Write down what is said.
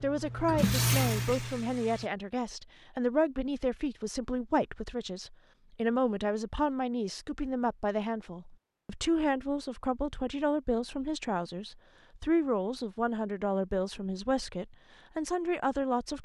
There was a cry of dismay both from Henrietta and her guest, and the rug beneath their feet was simply white with riches. In a moment I was upon my knees, scooping them up by the handful. Of 2 handfuls of crumpled $20 bills from his trousers, 3 rolls of $100 bills from his waistcoat, and sundry other lots of